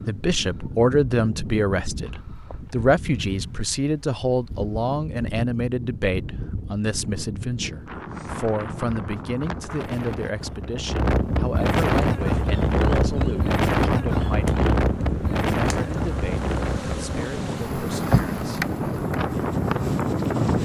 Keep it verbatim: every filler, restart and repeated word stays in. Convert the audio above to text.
The bishop ordered them to be arrested. The refugees proceeded to hold a long and animated debate on this misadventure, for from the beginning to the end of their expedition, however languid and irresolute the conduct might be, they never did debate the spirit of the perseverance.